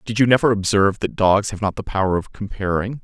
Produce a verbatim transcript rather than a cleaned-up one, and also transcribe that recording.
Did you never observe that dogs have not the power of comparing?